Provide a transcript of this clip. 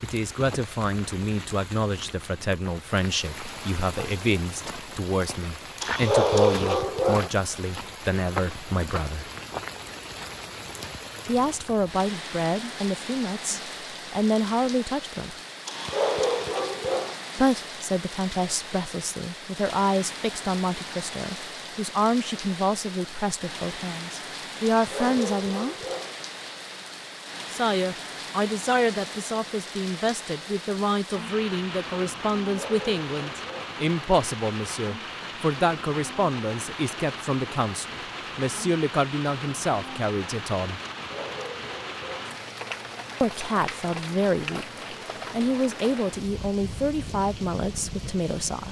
It is gratifying to me to acknowledge the fraternal friendship you have evinced towards me, and to call you, more justly than ever, my brother. He asked for a bite of bread and a few nuts, and then hardly touched them. "But," said the Countess breathlessly, with her eyes fixed on Monte Cristo, whose arm she convulsively pressed with both hands, "we are friends, are we not?" "Sire, I desire that this office be invested with the right of reading the correspondence with England." "Impossible, monsieur, for that correspondence is kept from the council. Monsieur le Cardinal himself carries it on." Poor cat felt very weak, and he was able to eat only 35 mullets with tomato sauce.